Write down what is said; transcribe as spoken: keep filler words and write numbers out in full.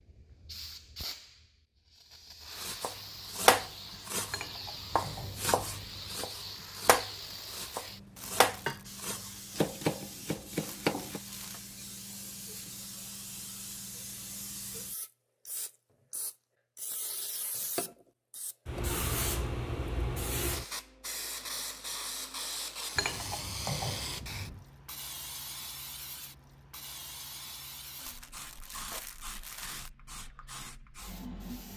(no speech)